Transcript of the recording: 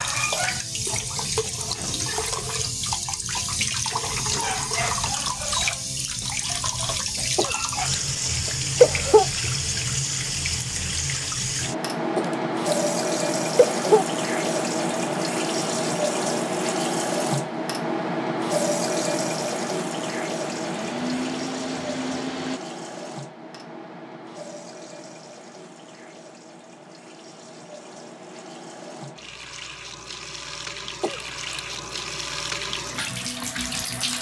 (no speech)